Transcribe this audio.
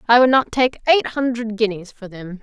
I would not take 800 guineas for them.